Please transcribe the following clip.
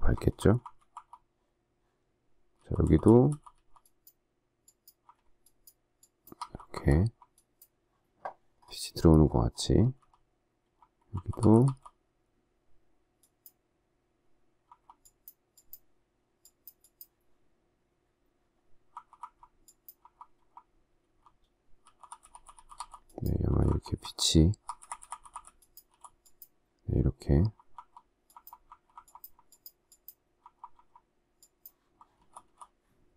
밝겠죠. 자, 여기도 이렇게 빛이 들어오는 것 같이, 여기도 네, 아마 이렇게 빛이 네, 이렇게